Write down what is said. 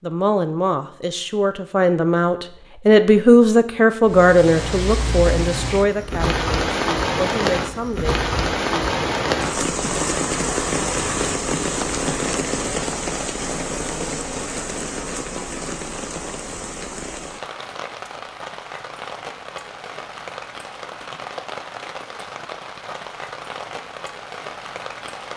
The mullein moth is sure to find them out, and it behooves the careful gardener to look for and destroy the caterpillars, or he may someday